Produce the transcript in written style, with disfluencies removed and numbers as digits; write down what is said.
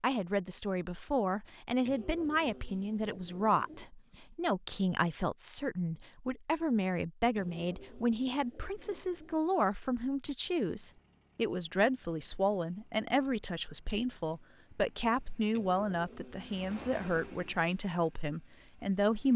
I had read the story before, and it had been my opinion that it was rot. No king, I felt certain, would ever marry a beggar maid when he had princesses galore from whom to choose. It was dreadfully swollen, and every touch was painful, but Cap knew well enough that the hands that hurt were trying to help him, and though he